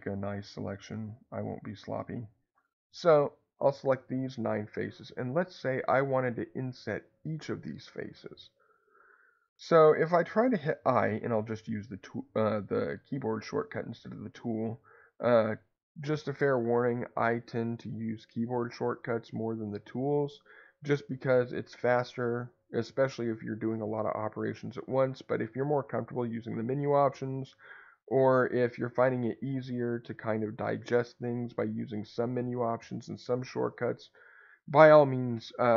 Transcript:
a nice selection. I won't be sloppy. So I'll select these 9 faces, and let's say I wanted to inset each of these faces. So if I try to hit I, and I'll just use the keyboard shortcut instead of the tool, just a fair warning, I tend to use keyboard shortcuts more than the tools, just because it's faster, especially if you're doing a lot of operations at once. But if you're more comfortable using the menu options, or if you're finding it easier to kind of digest things by using some menu options and some shortcuts, by all means,